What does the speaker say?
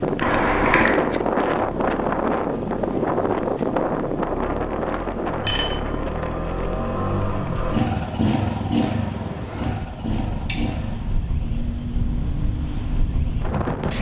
(no speech)